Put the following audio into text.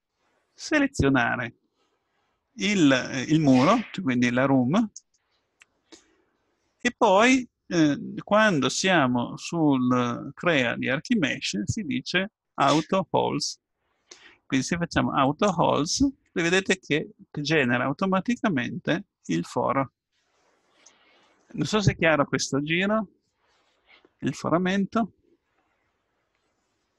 selezionare il muro, quindi la room, e poi quando siamo sul crea di ArchiMesh si dice auto holes. Quindi se facciamo auto holes, vedete che genera automaticamente il foro. Non so se è chiaro questo giro, il foramento.